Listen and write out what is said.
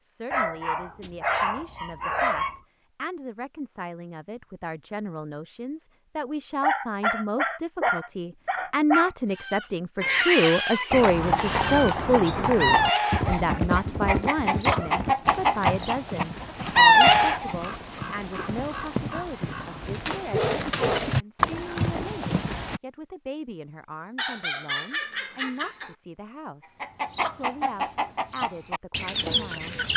Certainly it is in the explanation of the fact, and the reconciling of it with our general notions, that we shall find most difficulty, and not in accepting for true a story which is so fully proved, and that not by one witness but by a dozen, all respectable, and with no possibility of visitor adversity, and seemingly a lady, yet with a baby in her arms and alone, and not to see the house. Slowly out, added with a quiet smile,